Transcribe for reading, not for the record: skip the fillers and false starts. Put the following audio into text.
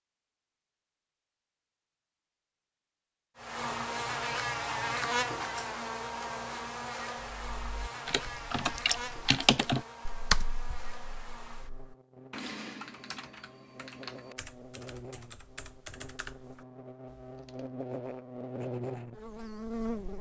(no speech)